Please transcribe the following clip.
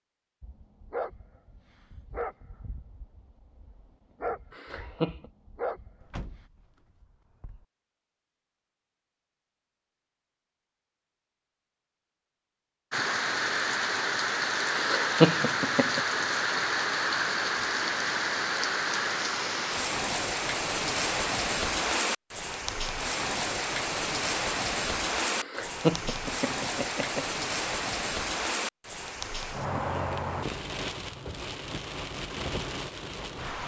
(no speech)